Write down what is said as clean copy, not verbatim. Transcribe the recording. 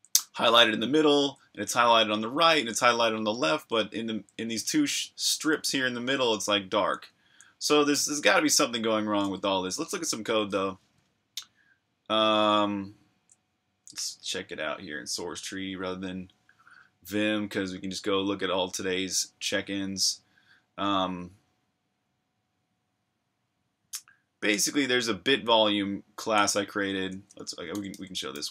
highlighted in the middle, and it's highlighted on the right, and it's highlighted on the left, but in these two strips here in the middle, it's like dark. So there's got to be something going wrong with all this. Let's look at some code though. Let's check it out here in source tree rather than Vim, because we can just go look at all today's check-ins. Basically, there's a bit volume class I created. We can show this